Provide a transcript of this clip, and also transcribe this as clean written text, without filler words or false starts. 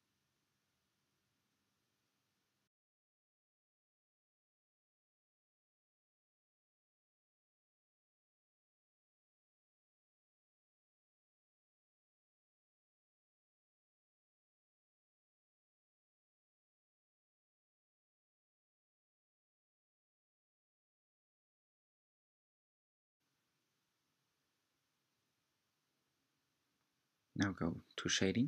Now go to shading.